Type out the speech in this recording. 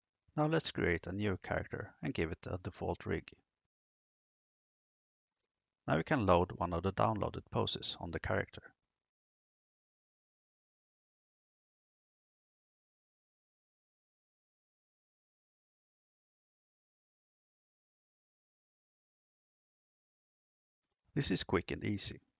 Now let's create a new character and give it a default rig. Now we can load one of the downloaded poses on the character. This is quick and easy.